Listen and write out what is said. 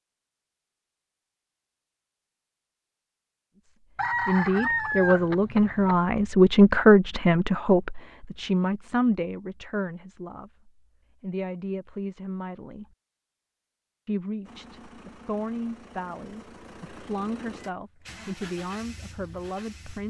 Indeed, there was a look in her eyes which encouraged him to hope that she might some day return his love, and the idea pleased him mightily. She reached the thorny valley and flung herself into the arms of her beloved prince